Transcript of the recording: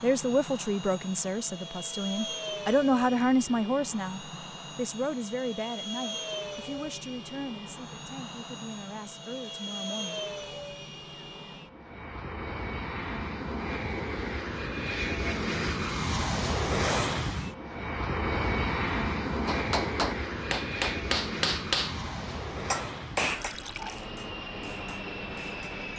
"There's the whiffletree broken, sir," said the postillion. "I don't know how to harness my horse now. This road is very bad at night. If you wish to return and sleep at Tank, we could be in Arras early tomorrow morning."